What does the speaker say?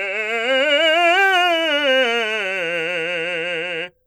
(no speech)